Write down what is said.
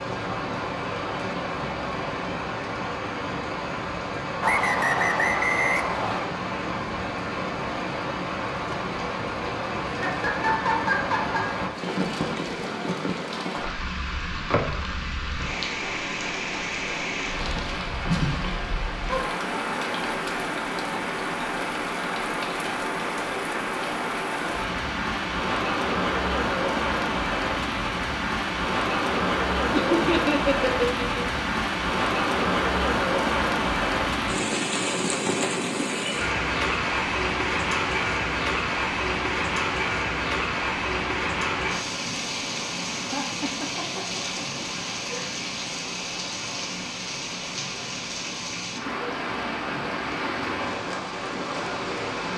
(no speech)